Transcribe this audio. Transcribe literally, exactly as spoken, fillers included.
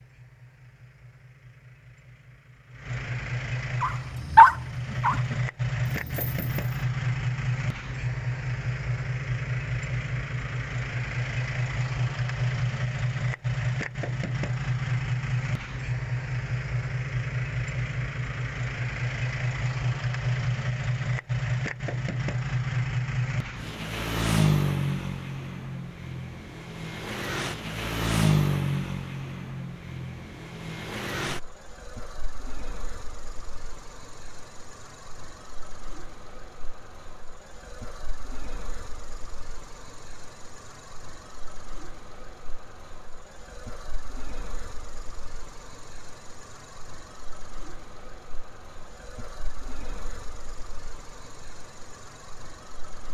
(no speech)